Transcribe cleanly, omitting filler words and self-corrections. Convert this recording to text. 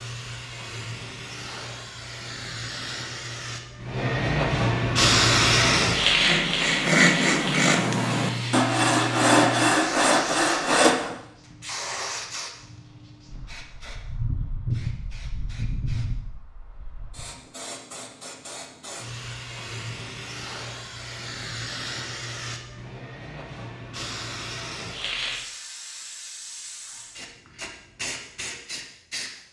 (no speech)